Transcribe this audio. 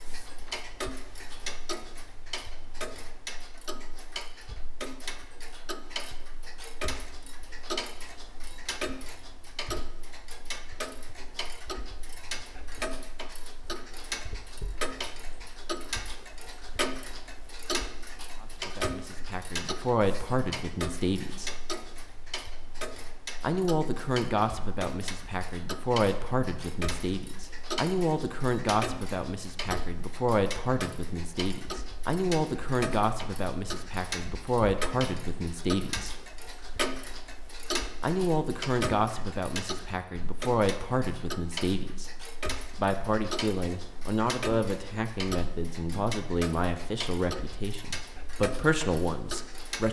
Before I had parted with Miss Davies. I knew all the current gossip about Mrs. Packard before I had parted with Miss Davies. I knew all the current gossip about Mrs. Packard before I had parted with Miss Davies. I knew all the current gossip about Mrs. Packard before I had parted with Miss Davies. I knew all the current gossip about Mrs. Packard before I had parted with Miss Davies. By party feeling, or not above attacking methods and possibly my official reputation, but personal ones,